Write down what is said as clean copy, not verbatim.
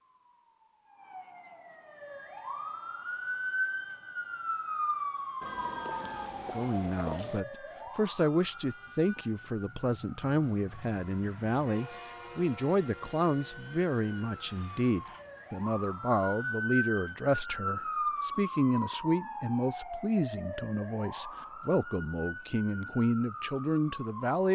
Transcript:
Going now, but first I wish to thank you for the pleasant time we have had in your valley. We enjoyed the clowns very much indeed." Another bow, the leader addressed her, speaking in a sweet and most pleasing tone of voice. "Welcome, O King and Queen of Children, to the valley